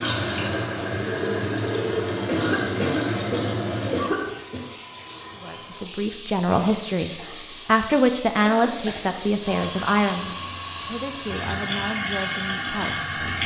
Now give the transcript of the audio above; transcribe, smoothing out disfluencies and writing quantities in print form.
A brief general history, after which the analyst takes up the affairs of Ireland. Hitherto I have now observed in these parts